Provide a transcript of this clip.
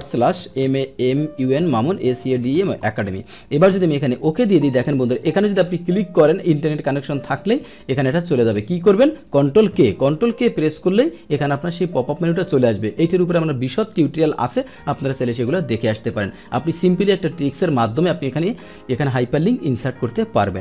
/MAMUN Mamun ACADEM academy. এবার যদি আমি এখানে ওকে দিয়ে দিই, দেখেন বন্ধুরা এখানে যদি আপনি ক্লিক করেন ইন্টারনেট কানেকশন থাকলে এখানে এটা চলে যাবে। কি করবেন, কন্ট্রোল কে প্রেস করলেই এখানে আপনার সেই পপআপ মেনুটা চলে আসবে। এইটির উপরে আমরা বিশদ টিউটোরিয়াল আছে, আপনারা চাইলে সেগুলো দেখে আসতে পারেন। আপনি সিম্পলি একটা ট্রিক্সের মাধ্যমে আপনি এখানে হাইপারলিংক ইনসার্ট করতে পারবেন।